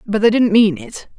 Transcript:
But they didn't mean it.